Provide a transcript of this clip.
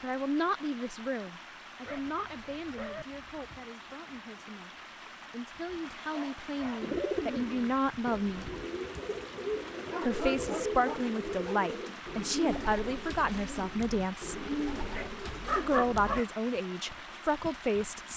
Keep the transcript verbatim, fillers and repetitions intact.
But I will not leave this room. I will not abandon the dear hope that has brought me here tonight, until you tell me plainly that you do not love me." Her face was sparkling with delight, and she had utterly forgotten herself in the dance. A girl about his own age, freckled-faced,